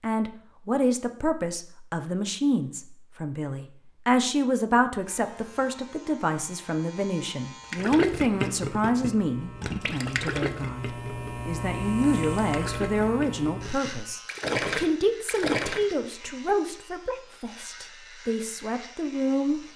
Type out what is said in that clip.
And what is the purpose of the machines? From Billy, as she was about to accept the first of the devices from the Venusian. The only thing that surprises me, turning to their guide, is that you use your legs for their original purpose. I can dig some potatoes to roast for breakfast. They swept the room,